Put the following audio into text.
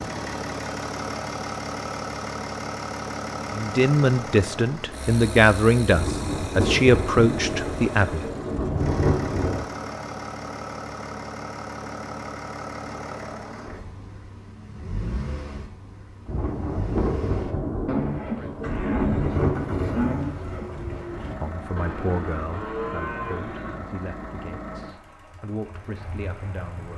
Dim and distant in the gathering dusk as she approached the abbey. For my poor girl, Philip called as he left the gates and walked briskly up and down the road.